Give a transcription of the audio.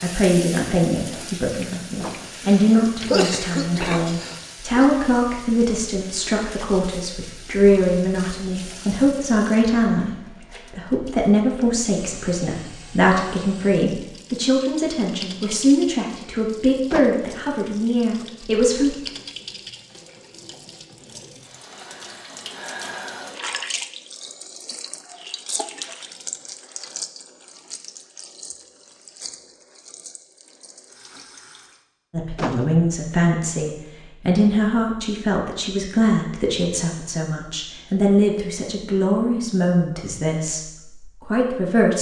I pray you do not faint me, you broken company, and do not lose time in telling. Tower clock in the distance struck the quarters with dreary monotony, and hope is our great ally, the hope that never forsakes a prisoner, that of getting free. The children's attention was soon attracted to a big bird that hovered in the air. It was from... on the wings of fancy, and in her heart she felt that she was glad that she had suffered so much, and then lived through such a glorious moment as this. Quite the reverse.